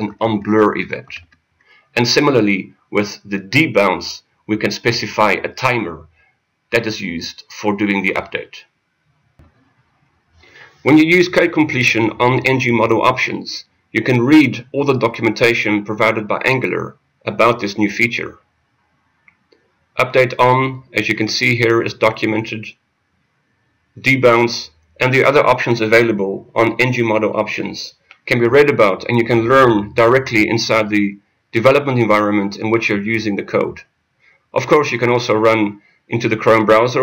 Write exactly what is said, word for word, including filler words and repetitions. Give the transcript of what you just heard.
an unblur event. And similarly with the debounce, we can specify a timer that is used for doing the update. When you use code completion on N G model options, you can read all the documentation provided by Angular about this new feature. Update on, as you can see here, is documented. Debounce and the other options available on N G model options can be read about, and you can learn directly inside the development environment in which you're using the code. Of course, you can also run into the Chrome browser